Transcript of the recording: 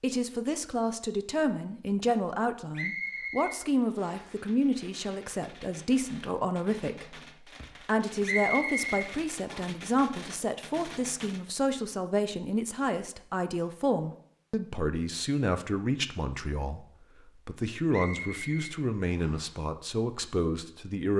It is for this class to determine, in general outline, what scheme of life the community shall accept as decent or honorific. And it is their office by precept and example to set forth this scheme of social salvation in its highest, ideal form. The party soon after reached Montreal, but the Hurons refused to remain in a spot so exposed to the